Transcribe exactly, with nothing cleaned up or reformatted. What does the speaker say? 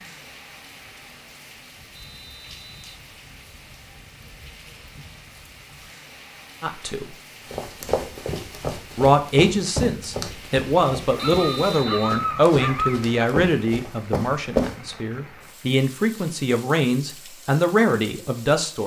Not to. Wrought ages since, it was but little weather-worn owing to the aridity of the Martian atmosphere, the infrequency of rains, and the rarity of dust storms.